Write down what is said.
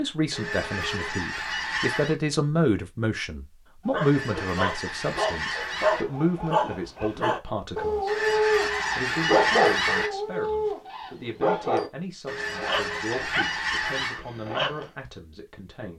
The most recent definition of heat is that it is a mode of motion, not movement of a mass of substance, but movement of its ultimate particles. It has been shown by experiment that the ability of any substance to absorb heat depends upon the number of atoms it contains.